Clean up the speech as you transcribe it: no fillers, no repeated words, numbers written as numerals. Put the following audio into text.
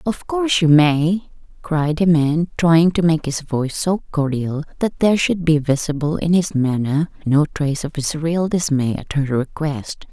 "Of course you may," cried the man, trying to make his voice so cordial that there should be visible in his manner no trace of his real dismay at her request.